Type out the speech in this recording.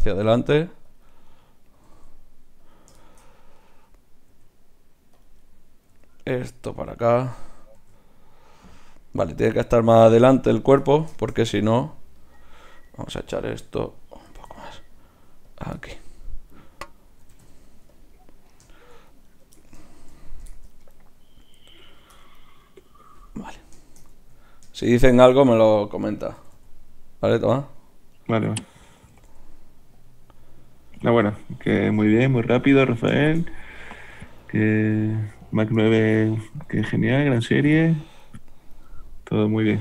hacia adelante. Esto para acá. Vale, tiene que estar más adelante el cuerpo, porque si no... Vamos a echar esto un poco más aquí. Vale. Si dicen algo me lo comenta. Vale, toma. Vale. Bueno, que muy bien, muy rápido, Rafael. Que Mach 9, que genial, gran serie. Todo muy bien.